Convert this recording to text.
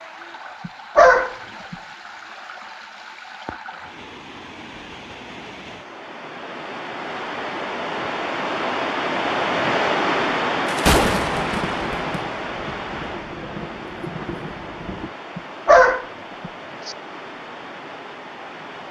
(no speech)